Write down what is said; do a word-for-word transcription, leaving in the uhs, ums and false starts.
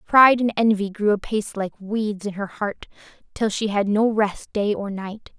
Pride and envy grew apace like weeds in her heart, till she had no rest day or night.